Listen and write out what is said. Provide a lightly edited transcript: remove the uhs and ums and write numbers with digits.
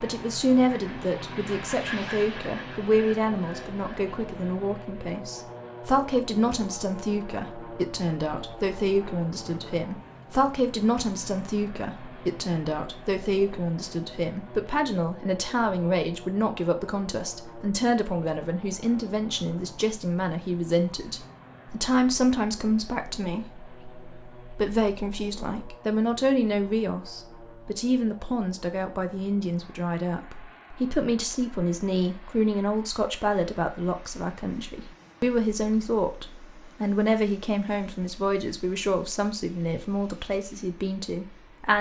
But it was soon evident that, with the exception of Theuka, the wearied animals could not go quicker than a walking pace. Thalcave did not understand Theuka, it turned out, though Theuka understood him. Thalcave did not understand Theuka, it turned out, though Theuka understood him. But Paganel, in a towering rage, would not give up the contest, and turned upon Glenarvan, whose intervention in this jesting manner he resented. The time sometimes comes back to me, but very confused-like. There were not only no rios, but even the ponds dug out by the Indians were dried up. He put me to sleep on his knee, crooning an old Scotch ballad about the lochs of our country. We were his only thought, and whenever he came home from his voyages we were sure of some souvenir from all the places he had been to,